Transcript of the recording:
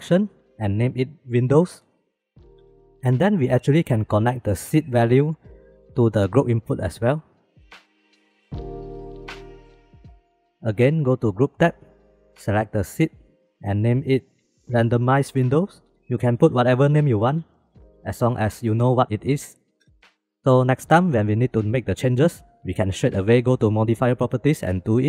and name it Windows. And then we actually can connect the seed value to the group input as well. Again, go to Group tab, select the seed and name it Randomized Windows. You can put whatever name you want, as long as you know what it is. So next time when we need to make the changes, we can straight away go to Modifier Properties and do it.